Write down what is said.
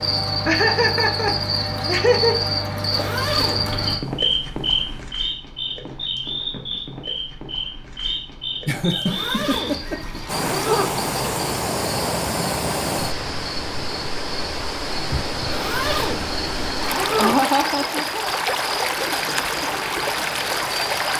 (no speech)